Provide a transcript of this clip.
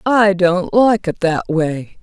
I don't like it that way.